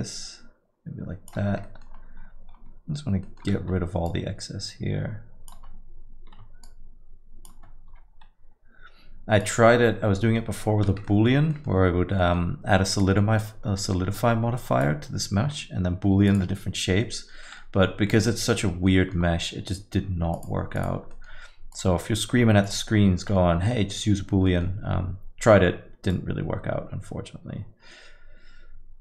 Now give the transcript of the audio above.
this, maybe like that. I just want to get rid of all the excess here. I tried it, I was doing it before with a Boolean, where I would add a solidify modifier to this mesh and then Boolean the different shapes. But because it's such a weird mesh, it just did not work out. So if you're screaming at the screens going, hey, just use a Boolean, tried it, didn't really work out, unfortunately.